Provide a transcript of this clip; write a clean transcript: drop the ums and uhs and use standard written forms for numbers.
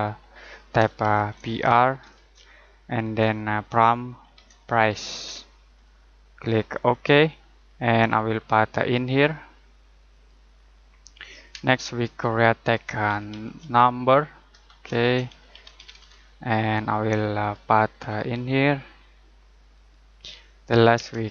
type PR and then from price. Click OK, and I will put in here. Next we create a number. Okay, and I will put in here. The last we